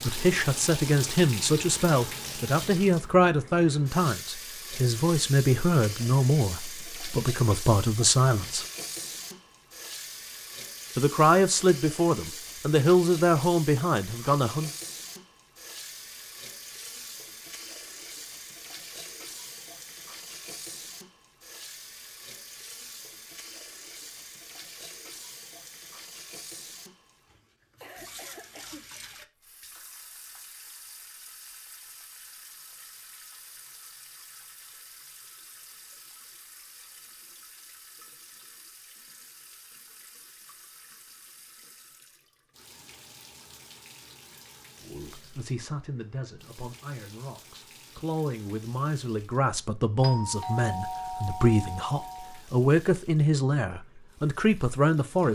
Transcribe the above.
But Hysh hath set against him such a spell, that after he hath cried 1,000 times, his voice may be heard no more, but becometh part of the silence. For the cry have slid before them, and the hills of their home behind have gone 100. As he sat in the desert upon iron rocks, clawing with miserly grasp at the bones of men, and breathing hot, awaketh in his lair, and creepeth round the forest